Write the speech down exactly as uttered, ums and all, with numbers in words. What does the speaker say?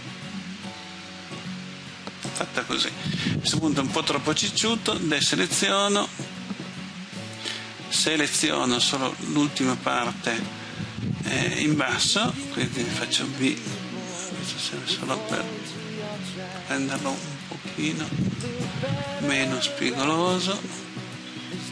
fatta così. A questo punto è un po' troppo cicciuto, deseleziono, seleziono solo l'ultima parte eh, in basso, quindi faccio B, questo serve solo per renderlo un pochino meno spigoloso.